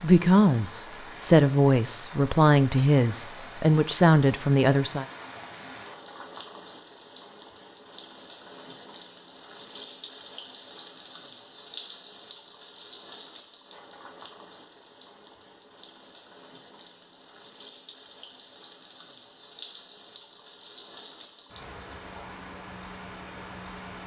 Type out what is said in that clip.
"Because," said a voice, replying to his, and which sounded from the other side.